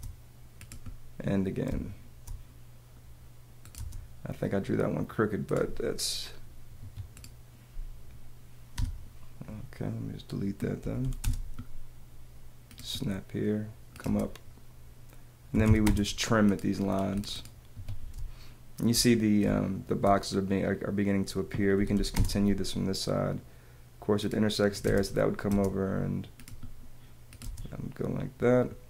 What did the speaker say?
And again, I think I drew that one crooked, but that's okay. Let me just delete that then. Snap here, come up, and then we would just trim at these lines. And you see the boxes are beginning to appear. We can just continue this from this side. Of course, it intersects there, so that would come over and go like that.